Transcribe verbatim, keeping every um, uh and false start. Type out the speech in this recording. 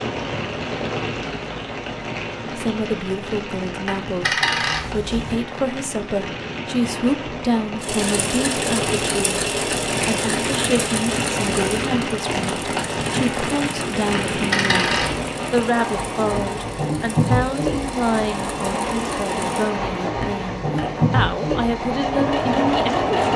some of the beautiful golden apples, which he ate for his supper. She swooped down from the deep apple tree, and after shaking some golden apples from it, she pounced down upon the rat. The rabbit followed, and found him lying on his body, groaning with pain. "Now I have hidden them into the apple